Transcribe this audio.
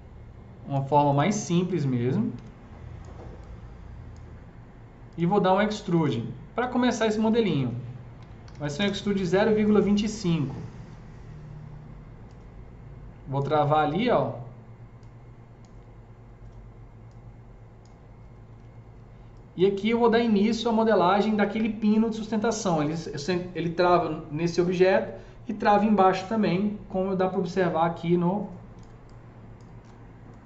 uma forma mais simples mesmo. E vou dar um extrude para começar esse modelinho. Vai ser um extrude 0,25. Vou travar ali, ó. E aqui eu vou dar início à modelagem daquele pino de sustentação. Ele trava nesse objeto e trava embaixo também, como dá para observar aqui no